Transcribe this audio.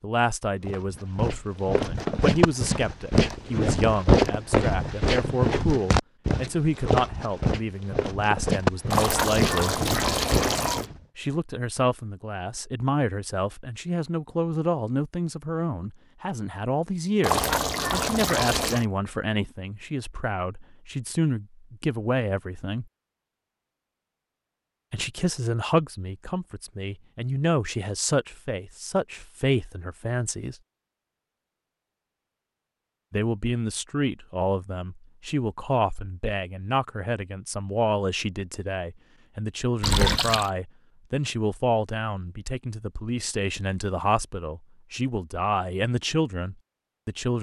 The last idea was the most revolting. But he was a skeptic. He was young, abstract, and therefore cruel, and so he could not help believing that the last end was the most likely. She looked at herself in the glass, admired herself, and she has no clothes at all, no things of her own, hasn't had all these years. And she never asks anyone for anything. She is proud. She'd sooner give away everything. And she kisses and hugs me, comforts me, and you know she has such faith in her fancies. They will be in the street, all of them. She will cough and beg and knock her head against some wall as she did today, and the children will cry. Then she will fall down, be taken to the police station and to the hospital. She will die, and the children